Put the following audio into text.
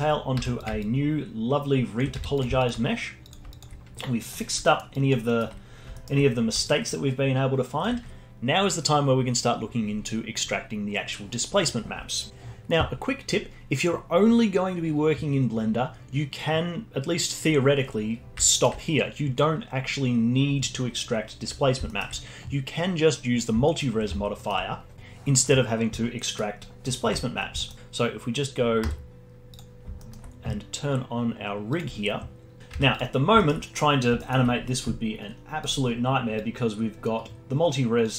tail onto a new lovely retopologized mesh. We've fixed up any of the mistakes that we've been able to find. Now is the time where we can start looking into extracting the actual displacement maps. Now, a quick tip, if you're only going to be working in Blender, you can, at least theoretically, stop here. You don't actually need to extract displacement maps. You can just use the multi-res modifier instead of having to extract displacement maps. So if we just go and turn on our rig here. Now, at the moment, trying to animate this would be an absolute nightmare because we've got the multi-res